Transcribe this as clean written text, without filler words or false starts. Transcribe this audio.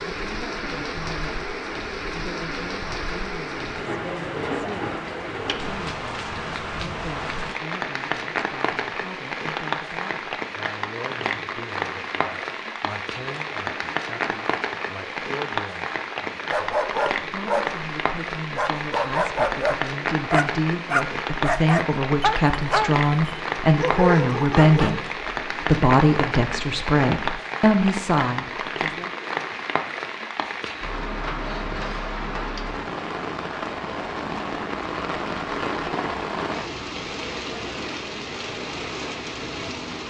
The thing over which Captain Strawn and the coroner were bending, the body of Dexter Sprague. Down his side,